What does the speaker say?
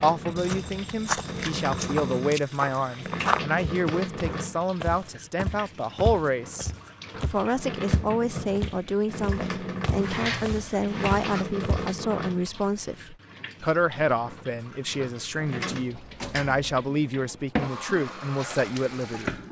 Awful though you think him, he shall feel the weight of my arm, and I herewith take a solemn vow to stamp out the whole race." The Thoracic is always saying or doing something, and can't understand why other people are so unresponsive. "Cut her head off, then, if she is a stranger to you, and I shall believe you are speaking the truth and will set you at liberty."